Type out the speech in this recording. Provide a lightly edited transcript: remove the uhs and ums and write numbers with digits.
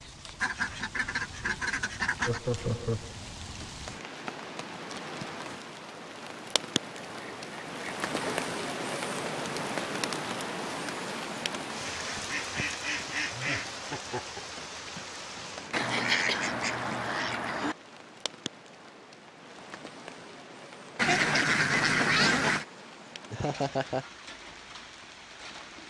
(no speech)